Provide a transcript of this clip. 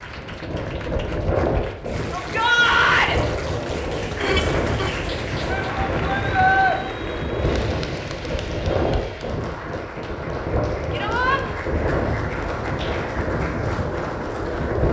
Oh, God! Get off!